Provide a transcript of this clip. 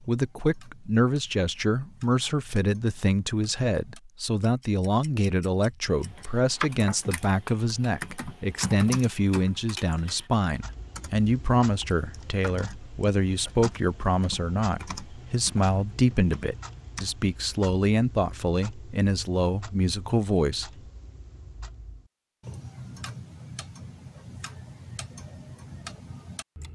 With a quick, nervous gesture, Mercer fitted the thing to his head so that the elongated electrode pressed against the back of his neck, extending a few inches down his spine. "And you promised her, Taylor, whether you spoke your promise or not." His smile deepened a bit to speak slowly and thoughtfully in his low, musical voice.